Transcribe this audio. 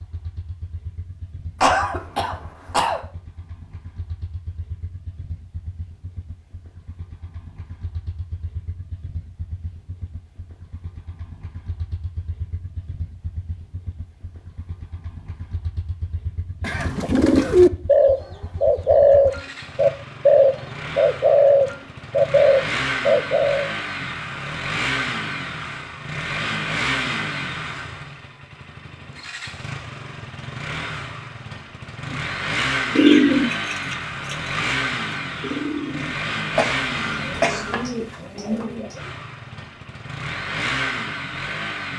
(no speech)